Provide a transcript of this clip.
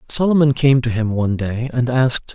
Solomon came to him one day and asked,